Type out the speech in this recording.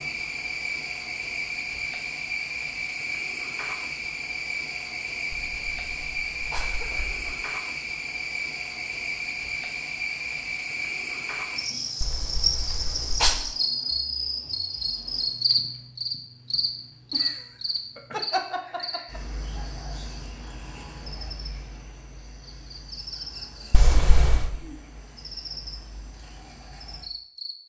(no speech)